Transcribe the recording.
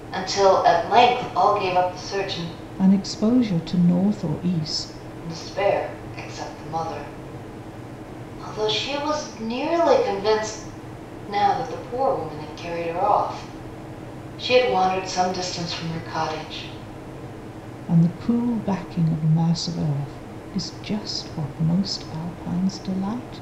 until at length all gave up the search and exposure to north or east. Despair, except the mother. Although she was nearly convinced now that the poor woman had carried her off. She had wandered some distance from her cottage. And the cool backing of a mass of earth is just what most alpines delight